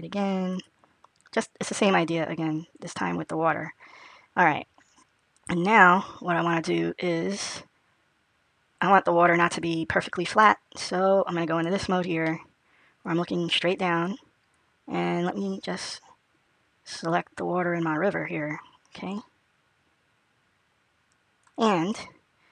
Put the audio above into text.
again. Just, it's the same idea again, this time with the water. All right, and now what I want to do is I want the water not to be perfectly flat, so I'm going to go into this mode here where I'm looking straight down, and let me just select the water in my river here, okay? And